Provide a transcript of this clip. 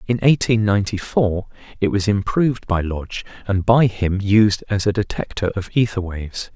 In 1894, it was improved by Lodge and by him used as a detector of ether waves.